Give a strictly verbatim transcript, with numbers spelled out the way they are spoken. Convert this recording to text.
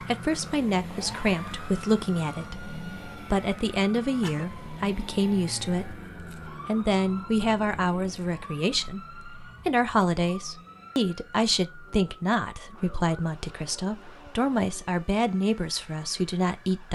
At first my neck was cramped with looking at it, but at the end of a year I became used to it. And then we have our hours of recreation and our holidays. Indeed, I should think not, replied Monte Cristo. Dormice are bad neighbors for us who do not eat